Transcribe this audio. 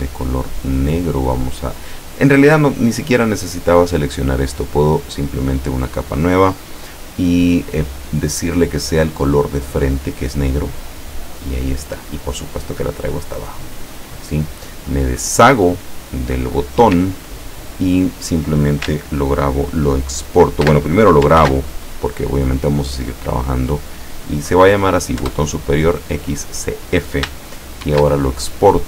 de color negro. Vamos a... En realidad ni siquiera necesitaba seleccionar esto, puedo simplemente una capa nueva y decirle que sea el color de frente, que es negro, y ahí está. Y por supuesto que la traigo hasta abajo, ¿sí? Me deshago del botón y simplemente lo grabo, lo exporto. Bueno, primero lo grabo porque obviamente vamos a seguir trabajando, y se va a llamar así, botón superior XCF, y ahora lo exporto.